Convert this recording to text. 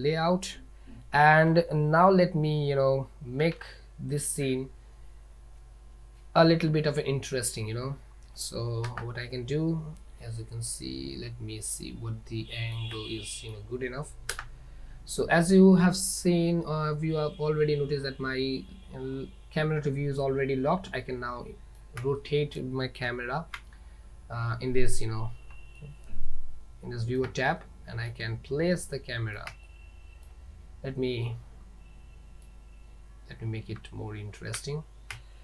layout. And now let me make this scene a little bit of an interesting, so what I can do, as you can see, let me see what the angle is good enough. So as you have seen, you have already noticed that my camera to view is already locked. I can now rotate my camera in this in this viewer tab, and I can place the camera. Let me make it more interesting.